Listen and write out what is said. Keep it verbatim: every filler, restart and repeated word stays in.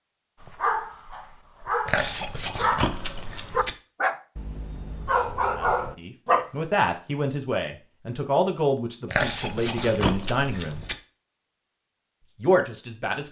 And with that, he went his way, and took all the gold which the priest had laid together in his dining room. "You're just as bad as